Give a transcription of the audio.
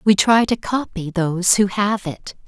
We try to copy those who have it.